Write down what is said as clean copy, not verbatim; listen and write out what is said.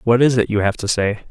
What is it you have to say?